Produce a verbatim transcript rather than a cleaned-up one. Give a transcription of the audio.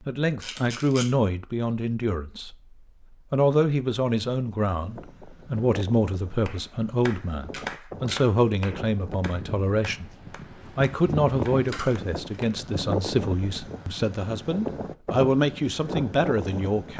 At length I grew annoyed beyond endurance, and although he was on his own ground, and what is more to the purpose, an old man, and so holding a claim upon my toleration, I could not avoid a protest against this uncivil use. Said the husband, "I will make you something better than your